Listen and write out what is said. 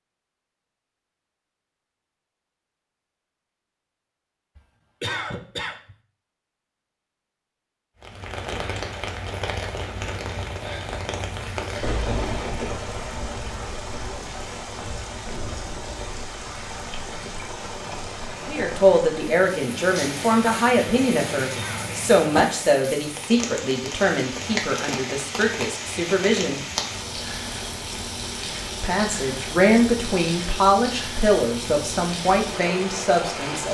We are told that the arrogant German formed a high opinion of her, so much so that he secretly determined to keep her under the strictest supervision. Passage ran between polished pillars of some white veined substance